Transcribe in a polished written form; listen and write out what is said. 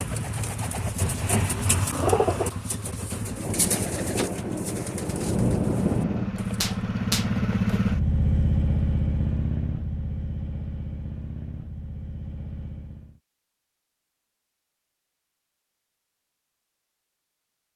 (no speech)